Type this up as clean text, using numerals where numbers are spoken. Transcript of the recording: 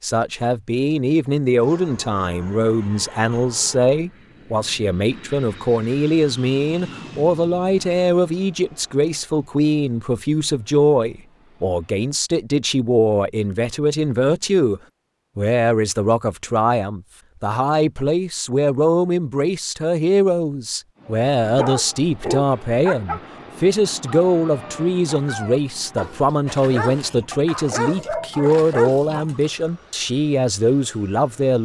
Such have been even in the olden time, Rhodan's annals say, while she a matron of Cornelia's mien, or the light air of Egypt's graceful queen, profuse of joy, or gainst it did she war, inveterate in virtue. Where is the rock of triumph, the high place where Rome embraced her heroes? Where the steep Tarpeian, fittest goal of treason's race, the promontory whence the traitor's leap cured all ambition? She, as those who love their